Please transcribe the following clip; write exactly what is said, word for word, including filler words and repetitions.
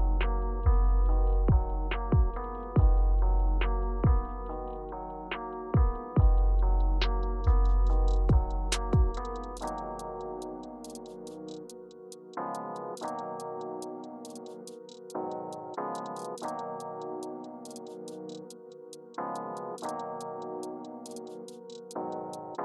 (no speech)